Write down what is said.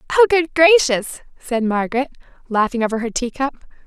"Oh, good gracious!" said Margaret, laughing over her teacup.